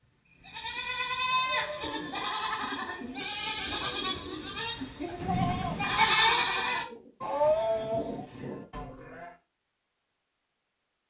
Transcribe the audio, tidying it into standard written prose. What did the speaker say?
(no speech)